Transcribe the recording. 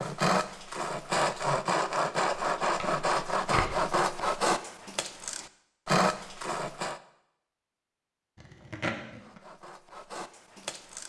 (no speech)